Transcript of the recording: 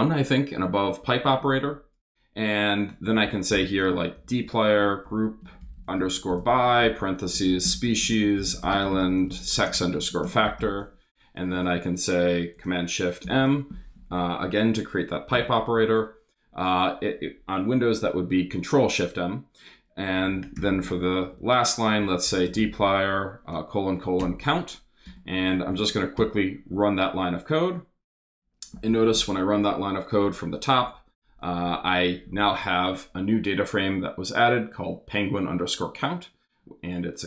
I think, and above pipe operator. And then I can say here like dplyr group _ by parentheses species island sex _ factor. And then I can say Command Shift M again to create that pipe operator. On Windows, that would be Control Shift M. And then for the last line, let's say dplyr : count. And I'm just going to quickly run that line of code. And notice when I run that line of code from the top, I now have a new data frame that was added called penguin _ count. And it's